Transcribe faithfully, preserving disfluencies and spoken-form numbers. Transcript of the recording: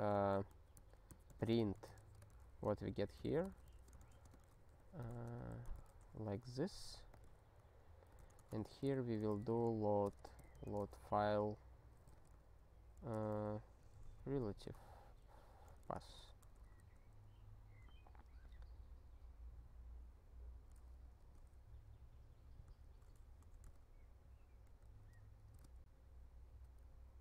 uh, print what we get here, uh, like this, and here we will do load load file uh, relative path.